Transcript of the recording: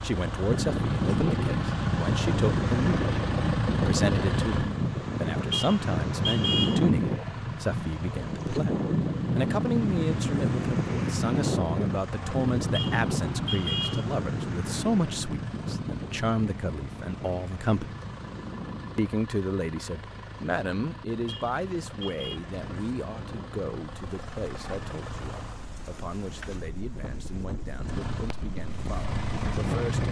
She went towards Safie and opened the case, whence she took the new bowl and presented it to him. Then after some time spent in tuning it, Safie began to play, and accompanying the instrument with her voice, sung a song about the torments that absence creates to lovers with so much sweetness that it charmed the Caliph and all the company. Speaking to the lady said, "Madam, it is by this way that we are to go to the place I told you of." Upon which the lady advanced and went down, and the prince began to follow. The first